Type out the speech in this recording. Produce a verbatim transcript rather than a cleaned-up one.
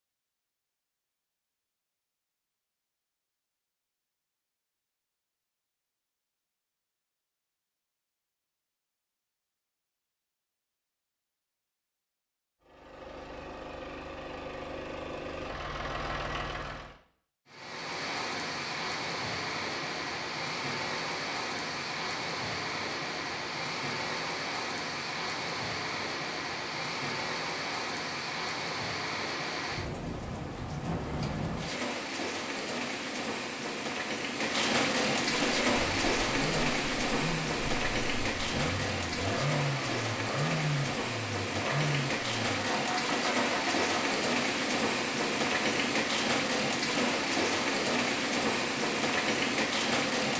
(no speech)